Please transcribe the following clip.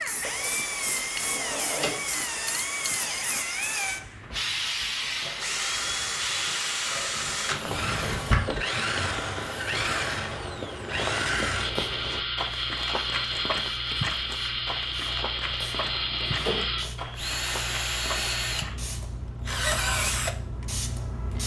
(no speech)